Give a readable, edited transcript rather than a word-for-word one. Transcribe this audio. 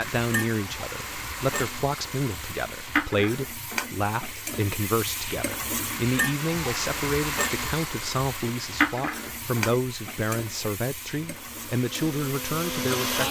sat down near each other, let their flocks mingle together, played, laughed, and conversed together. In the evening they separated the Count of Saint-Felice's flock from those of Baron Servetri, and the children returned to their respective